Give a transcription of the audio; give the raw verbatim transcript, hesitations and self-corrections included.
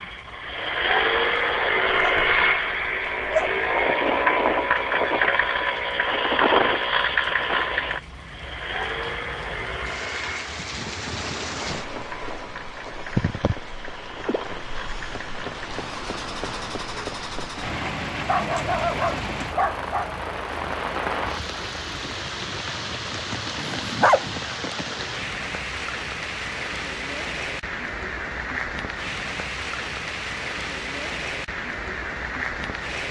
(no speech)